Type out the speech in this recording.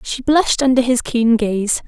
She blushed under his keen gaze.